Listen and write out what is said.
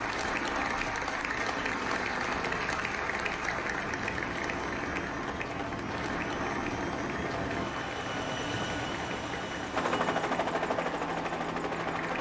(no speech)